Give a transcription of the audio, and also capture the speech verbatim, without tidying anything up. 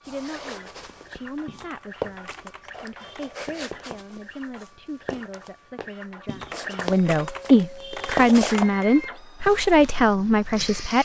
She did not move. She only sat with her eyes fixed, and her face very pale in the dim light of two candles that flickered in the draught from the window. "Eh!" cried Missus Madden. "How should I tell, my precious pet?